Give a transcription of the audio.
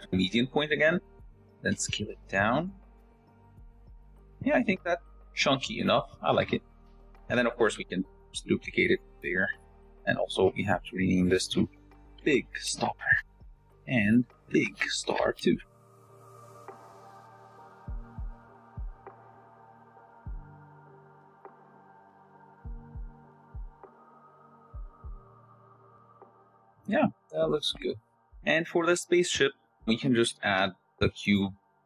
median point again, then scale it down. Yeah, I think that's chunky enough. I like it. And then of course we can just duplicate it bigger. And also we have to rename this to Big Star and Big Star 2. Yeah, that looks good. And for the spaceship, we can just add the cube